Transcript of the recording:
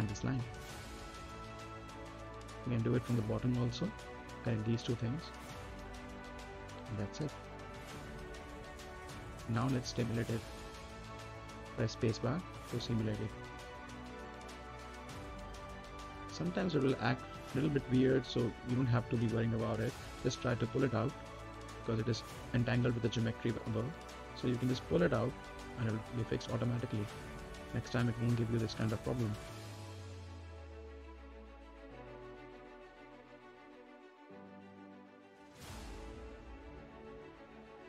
on this line. You can do it from the bottom also, connect these two things, and that's it. Now let's simulate it. Press spacebar to simulate it. Sometimes it will act a little bit weird, so you don't have to be worrying about it. Just try to pull it out because it is entangled with the geometry above. So you can just pull it out and it will be fixed automatically. Next time it won't give you this kind of problem.